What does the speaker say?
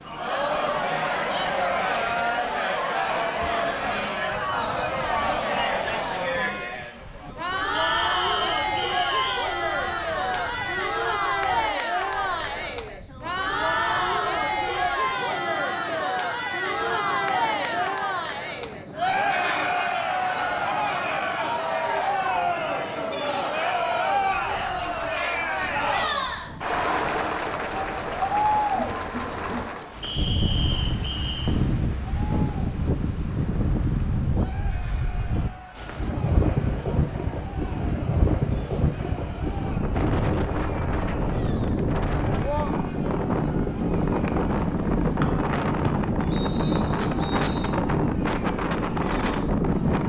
(no speech)